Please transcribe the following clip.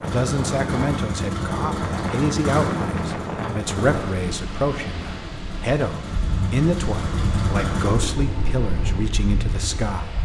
Doesn't Sacramento's have gaunt and hazy outlines of its rep rays approaching them, head on, in the twilight, like ghostly pillars reaching into the sky.